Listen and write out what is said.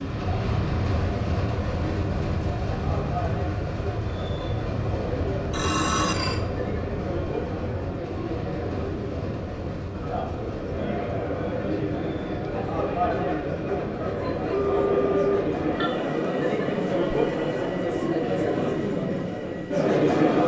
(no speech)